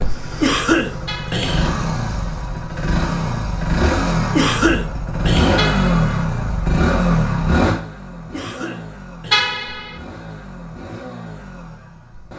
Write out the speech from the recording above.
(no speech)